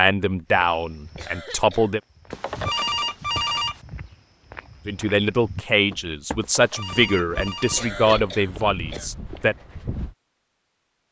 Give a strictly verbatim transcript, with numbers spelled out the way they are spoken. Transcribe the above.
and them down and toppled them into their little cages with such vigor and disregard of their volleys that